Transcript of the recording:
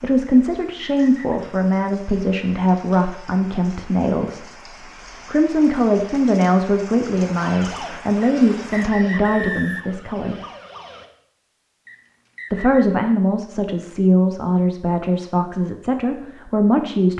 It was considered shameful for a man of position to have rough, unkempt nails. Crimson-colored fingernails were greatly admired, and ladies sometimes dyed them this color. The furs of animals, such as seals, otters, badgers, foxes, etc., were much used